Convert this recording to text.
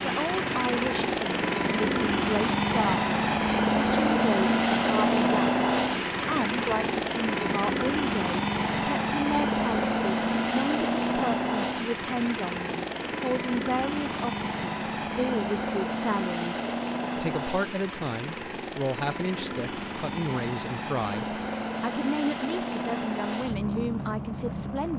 The old Irish kings lived in great style, especially those of the higher ranks, and, like the kings of our own day, kept in their palaces numbers of persons to attend on them, holding various offices, all with good salaries. Take a part at a time, roll half an inch thick, cut in rings, and fry. I could name at least a dozen young women whom I consider splendid